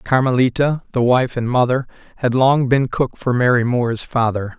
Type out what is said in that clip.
Carmelita, the wife and mother, had long been cook for Mary Moore's father.